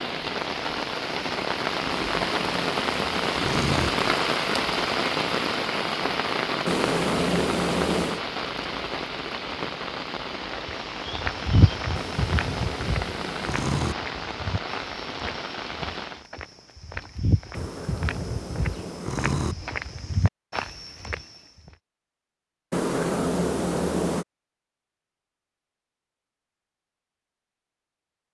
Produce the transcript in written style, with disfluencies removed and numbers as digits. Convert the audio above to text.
(no speech)